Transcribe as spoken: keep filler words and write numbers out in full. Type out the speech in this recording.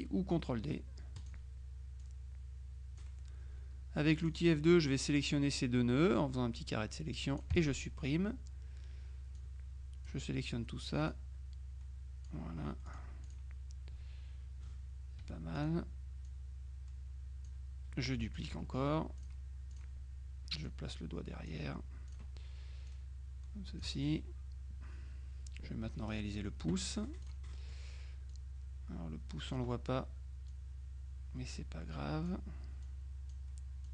ou contrôle D. Avec l'outil F deux, je vais sélectionner ces deux nœuds en faisant un petit carré de sélection et je supprime. Je sélectionne tout ça. Voilà. C'est pas mal. Je duplique encore. Je place le doigt derrière. Comme ceci. Je vais maintenant réaliser le pouce. Alors le pouce on le voit pas, mais c'est pas grave.